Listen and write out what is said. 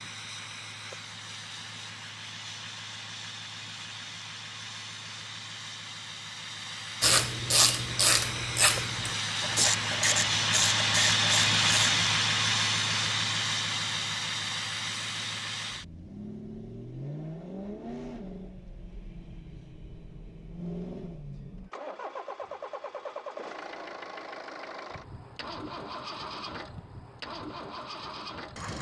(no speech)